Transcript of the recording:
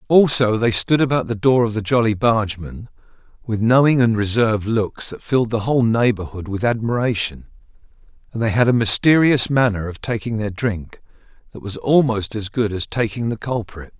Also, they stood about the door of the Jolly Bargeman, with knowing and reserved looks that filled the whole neighbourhood with admiration, and they had a mysterious manner of taking their drink that was almost as good as taking the culprit.